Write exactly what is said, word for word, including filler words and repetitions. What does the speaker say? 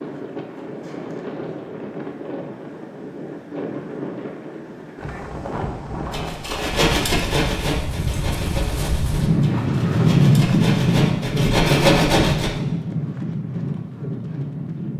(no speech)